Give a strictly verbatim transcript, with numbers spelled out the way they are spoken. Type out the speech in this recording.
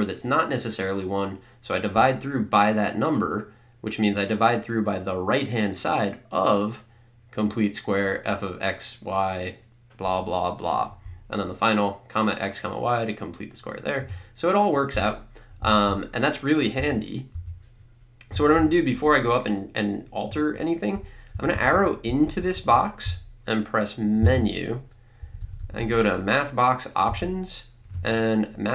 that's not necessarily one, so I divide through by that number, which means I divide through by the right-hand side of complete square f of x, y, blah, blah, blah. And then the final comma x, comma y to complete the square there. So it all works out, um, and that's really handy. So what I'm gonna do before I go up and, and alter anything, I'm gonna arrow into this box and press menu and go to math box options and math